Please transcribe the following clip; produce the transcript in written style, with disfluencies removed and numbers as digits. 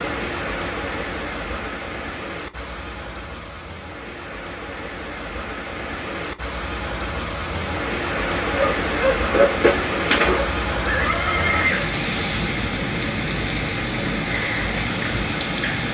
(no speech)